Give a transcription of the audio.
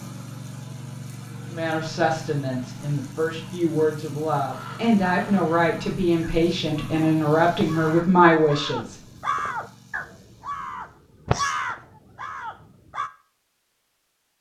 Mere sustenance in the first few words of love. And I've no right to be impatient and interrupting her with my wishes.